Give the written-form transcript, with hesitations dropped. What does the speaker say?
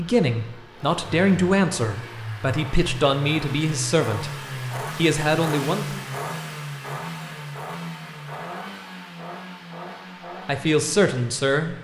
Beginning, not daring to answer, but he pitched on me to be his servant. He has had only one... I feel certain, sir,